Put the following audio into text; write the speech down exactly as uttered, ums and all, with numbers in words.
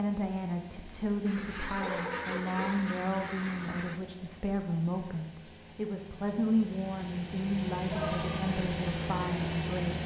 Anna Diana tiptoed into the parlor, a long, narrow room out of which the spare room opened. It was pleasantly warm and dimly lighted by the embers of a fire in the grate.